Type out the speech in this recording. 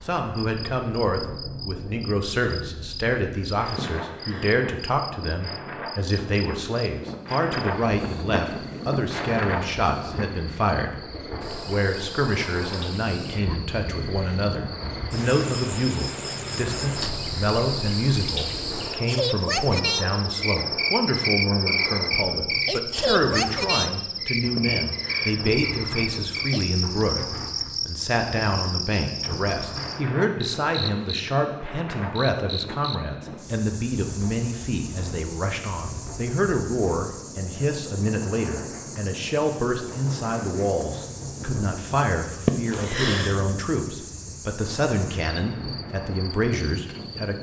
Some who had come north with negro servants stared at these officers who dared to talk to them as if they were slaves. Far to the right and left, other scattering shots had been fired, where skirmishers in the night came in touch with one another. The note of a bugle, distant, mellow, and musical, came from a point down the slope. "Wonderful," murmured Colonel Talbot, "but terribly trying to new men." They bathed their faces freely in the brook, and sat down on the bank to rest. He heard beside him the sharp, panting breath of his comrades, and the beat of many feet as they rushed on. They heard a roar and hiss a minute later, and a shell burst inside the walls. Could not fire for fear of hitting their own troops. But the Southern cannon at the embrasures had a